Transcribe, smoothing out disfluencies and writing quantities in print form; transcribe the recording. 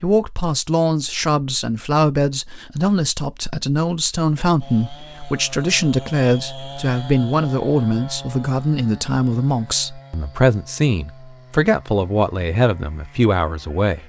He walked past lawns, shrubs, and flower-beds, and only stopped at an old stone fountain, which tradition declared to have been one of the ornaments of the garden in the time of the monks. In the present scene, forgetful of what lay ahead of them a few hours away,